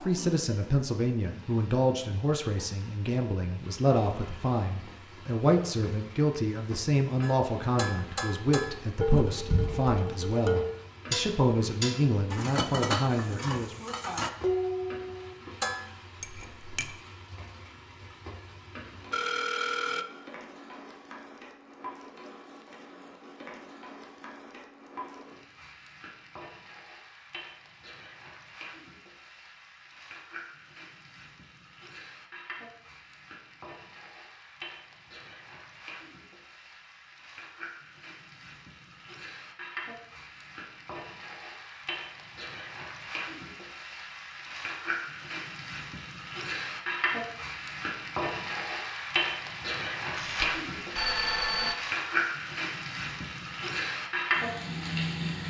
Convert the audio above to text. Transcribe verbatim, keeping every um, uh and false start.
A free citizen of Pennsylvania who indulged in horse racing and gambling was let off with a fine. A white servant guilty of the same unlawful conduct was whipped at the post and fined as well. The ship owners of New England were not far behind their English.